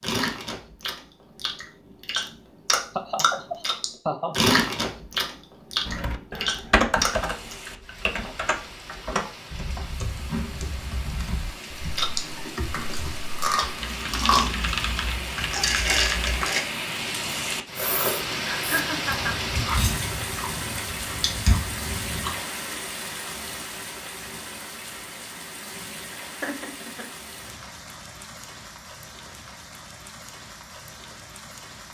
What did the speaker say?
(no speech)